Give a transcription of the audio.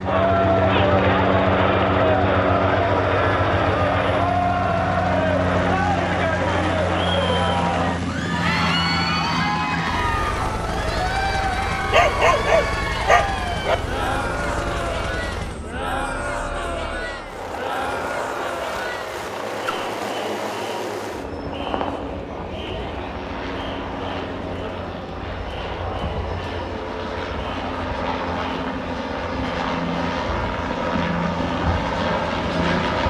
(no speech)